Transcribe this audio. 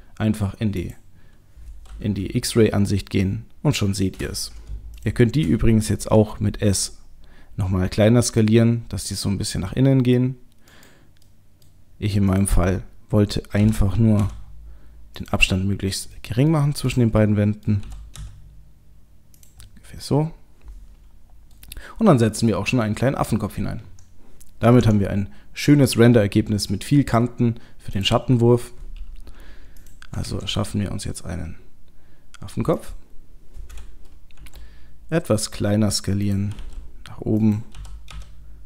einfach in die X-Ray-Ansicht gehen und schon seht ihr es. Ihr könnt die übrigens jetzt auch mit S nochmal kleiner skalieren, dass die so ein bisschen nach innen gehen. Ich in meinem Fall wollte einfach nur den Abstand möglichst gering machen zwischen den beiden Wänden. Ungefähr so. Und dann setzen wir auch schon einen kleinen Affenkopf hinein. Damit haben wir ein schönes Render-Ergebnis mit viel Kanten für den Schattenwurf. Also schaffen wir uns jetzt einen Affenkopf. Etwas kleiner skalieren, nach oben